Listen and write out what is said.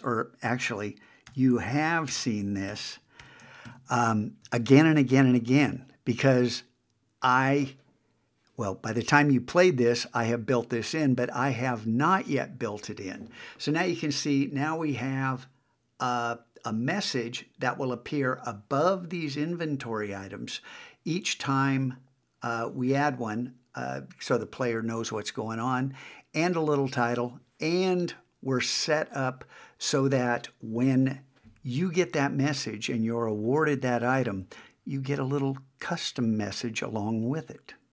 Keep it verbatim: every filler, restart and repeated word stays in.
or actually, you have seen this um, again and again and again, because I, well, by the time you played this, I have built this in, but I have not yet built it in. So now you can see, now we have a, a message that will appear above these inventory items each time uh, we add one, uh, so the player knows what's going on, and a little title, and we're set up so that when you get that message and you're awarded that item, you get a little custom message along with it.